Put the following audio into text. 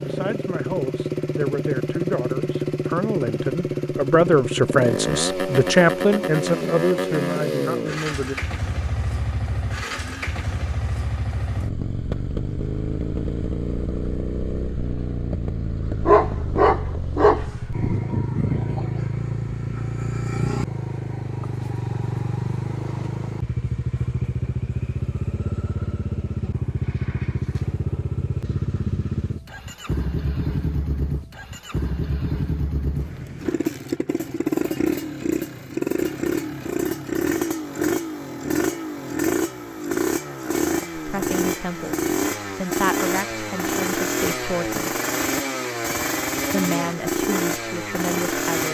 Besides my host, there were their 2 daughters, Colonel Linton, a brother of Sir Francis, the chaplain, and some others whom I do not remember. Pressing his temples, then sat erect and turned his face toward him. The man attuned to a tremendous hazard.